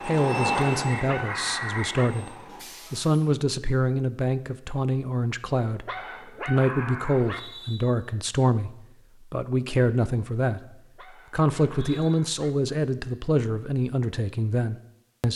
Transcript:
Hail was dancing about us as we started. The sun was disappearing in a bank of tawny orange cloud. The night would be cold and dark and stormy, but we cared nothing for that. Conflict with the elements always added to the pleasure of any undertaking then.